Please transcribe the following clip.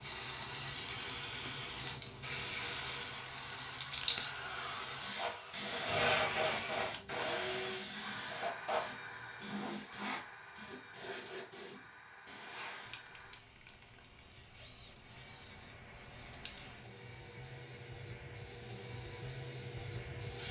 (no speech)